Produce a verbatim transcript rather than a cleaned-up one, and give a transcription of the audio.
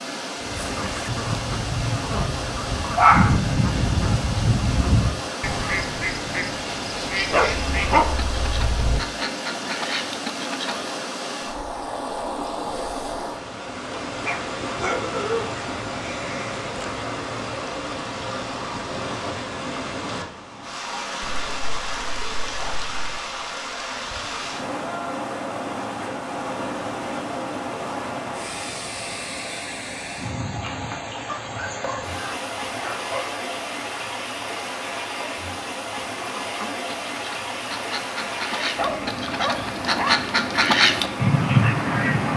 (no speech)